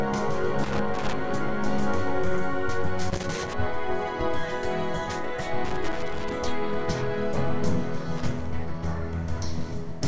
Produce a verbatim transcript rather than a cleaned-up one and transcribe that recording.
(no speech)